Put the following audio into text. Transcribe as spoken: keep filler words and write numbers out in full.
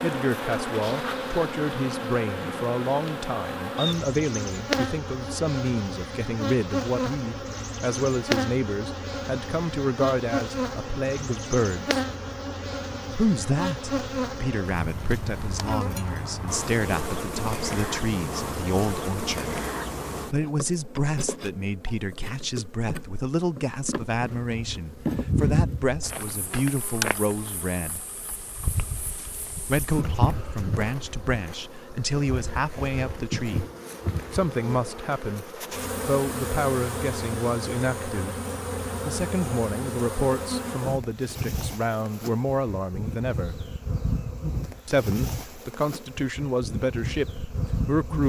Edgar Caswell tortured his brain for a long time, unavailingly, to think of some means of getting rid of what he, as well as his neighbors, had come to regard as a plague of birds. "Who's that?" Peter Rabbit pricked up his long ears and stared up at the tops of the trees of the old orchard. But it was his breast that made Peter catch his breath with a little gasp of admiration, for that breast was a beautiful rose red. Redcoat hopped from branch to branch until he was halfway up the tree. Something must happen, though the power of guessing was inactive. The second morning, the reports from all the districts round were more alarming than ever. Seven, the Constitution was the better ship. Her crew